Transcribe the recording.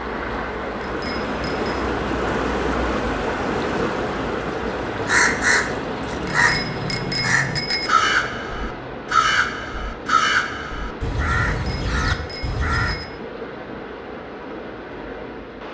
(no speech)